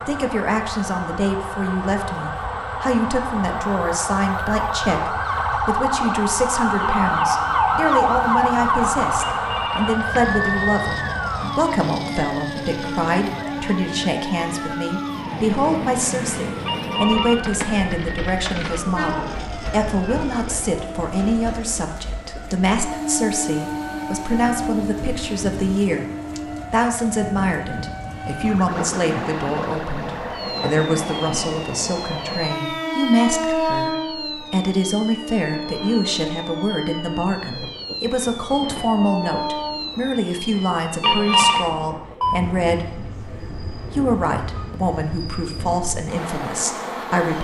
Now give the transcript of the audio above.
Think of your actions on the day before you left me. How you took from that drawer a signed blank check with which you drew 600 pounds, nearly all the money I possessed, and then fled with your lover. Welcome, old fellow, Dick cried, turning to shake hands with me. Behold my Susie. And he waved his hand in the direction of his model. Ethel will not sit for any other subject. The Masked Circe was pronounced one of the pictures of the year. Thousands admired it. A few moments later, the door opened, and there was the rustle of a silken train. You masked her, and it is only fair that you should have a word in the bargain. It was a cold, formal note, merely a few lines of hurried scrawl, and read, "You were right, woman who proved false and infamous. I